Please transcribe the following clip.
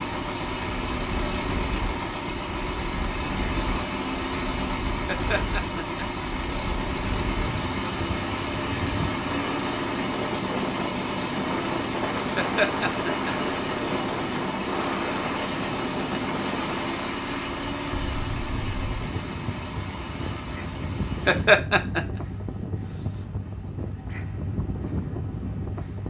(no speech)